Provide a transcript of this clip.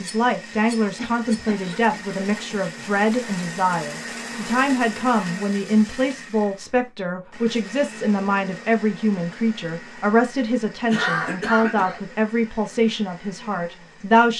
his life, Danglars contemplated death with a mixture of dread and desire. The time had come when the implacable spectre, which exists in the mind of every human creature, arrested his attention and called out with every pulsation of his heart, "Thou